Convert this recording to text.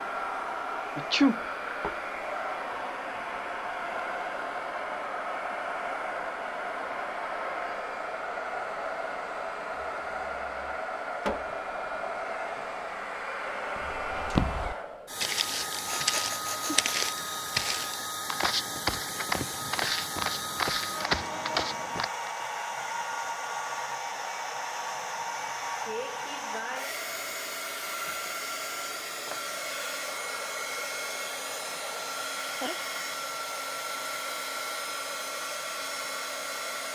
Achoo!